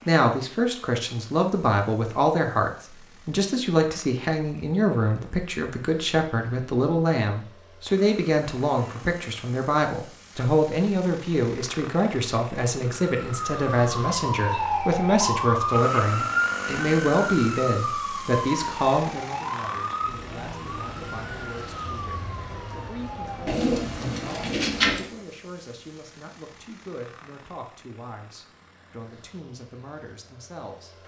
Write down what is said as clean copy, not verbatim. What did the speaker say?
Now, these first Christians loved the Bible with all their hearts, and just as you like to see hanging in your room the picture of the Good Shepherd with the little lamb, so they began to long for pictures from their Bible. To hold any other view is to regard yourself as an exhibit instead of as a messenger with a message worth delivering. It may well be, then, that these calm and loving letters were the last of all the Bible words to be written. For who you can trust in all, particularly assures us you must not look too good nor talk too wise. But on the tombs of the martyrs themselves.